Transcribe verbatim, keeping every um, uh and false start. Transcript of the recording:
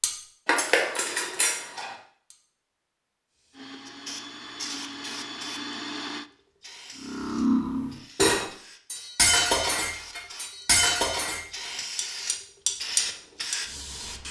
(no speech)